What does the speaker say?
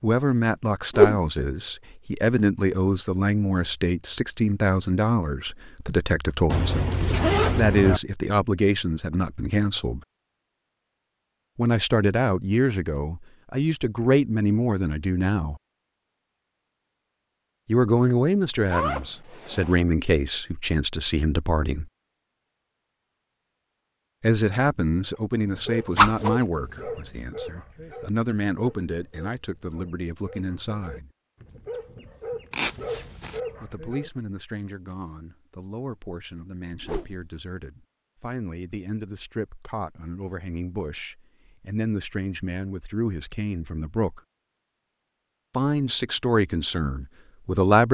Whoever Matlock Styles is, he evidently owes the Langmore estate $16,000, the detective told himself. That is, if the obligations had not been canceled. When I started out years ago, I used a great many more than I do now. "You are going away, Mr. Adams," said Raymond Case, who chanced to see him departing. "As it happens, opening the safe was not my work," was the answer. "Another man opened it, and I took the liberty of looking inside." With the policeman and the stranger gone, the lower portion of the mansion appeared deserted. Finally, the end of the strip caught on an overhanging bush, and then the strange man withdrew his cane from the brook. Fine six-story concern, with elaborate